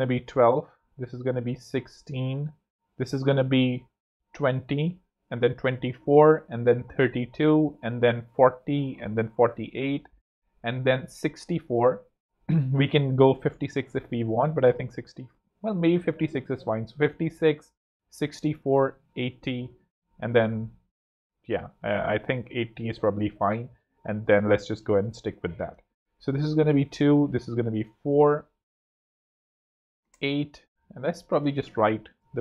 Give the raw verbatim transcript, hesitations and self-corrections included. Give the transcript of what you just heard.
to be twelve, this is going to be sixteen, this is going to be twenty, and then twenty-four, and then thirty-two, and then forty, and then forty-eight, and then sixty-four. We can go fifty-six if we want, but I think sixty, well, maybe fifty-six is fine. So fifty-six, sixty-four, eighty, and then, yeah, I think eighty is probably fine. And then let's just go ahead and stick with that. So this is going to be two, this is going to be four, eight, and let's probably just write the